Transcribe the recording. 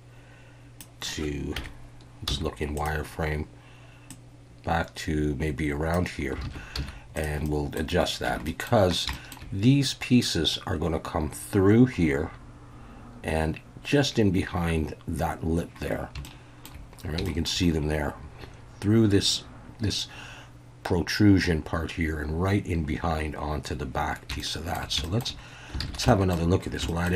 to this looking wireframe back to maybe around here, and we'll adjust that because these pieces are going to come through here and just in behind that lip there. All right, we can see them there through this protrusion part here and right in behind onto the back piece of that. So let's have another look at this. We'll add